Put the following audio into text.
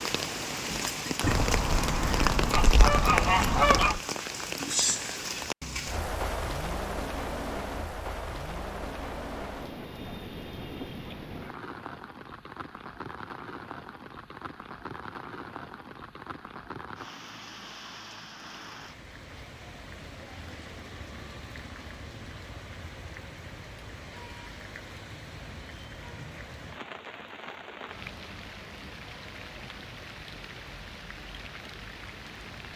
(no speech)